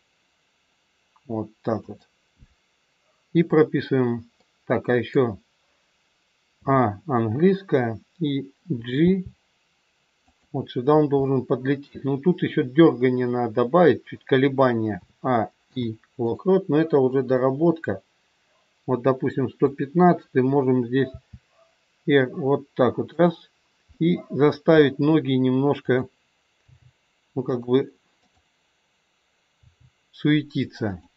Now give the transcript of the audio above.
Вот так вот. И прописываем. Так, а еще А английская и G. Вот сюда он должен подлететь. Но тут еще дергание надо добавить, чуть колебания А и локрот, но это уже доработка. Вот, допустим, 115 можем здесь вот так вот раз и заставить ноги немножко, ну, как бы суетиться.